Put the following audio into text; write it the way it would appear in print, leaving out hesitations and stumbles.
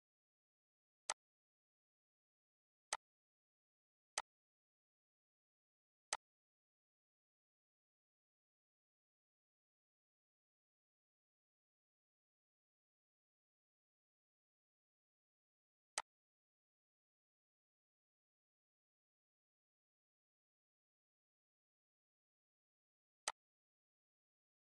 (no speech)